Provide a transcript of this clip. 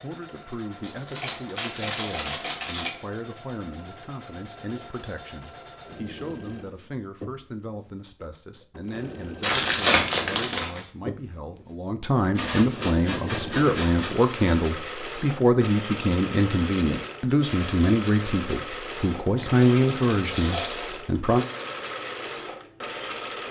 In order to prove the efficacy of this apparatus, he inspired the firemen with confidence in its protection. He showed them that a finger first enveloped in asbestos and then in a double coil of leather gauze might be held a long time in the flame of a spirit lamp or candle before the heat became inconvenient. He introduced me to many great people who quite kindly encouraged me and promised